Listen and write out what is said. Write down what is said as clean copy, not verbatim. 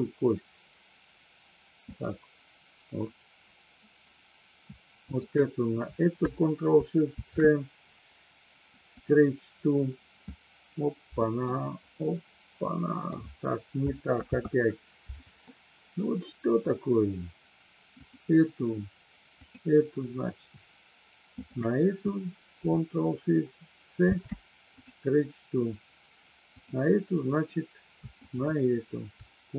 Cool. Так. Вот эту на эту Ctrl-Shift-C. Scratch-to. Опа-на. Опа-на. Так, не так опять. Ну вот что такое? Эту, значит, на эту Ctrl-Shift-C. Scratch-to. На эту, значит, на эту.